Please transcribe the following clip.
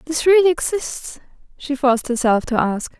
This really exists? She forced herself to ask.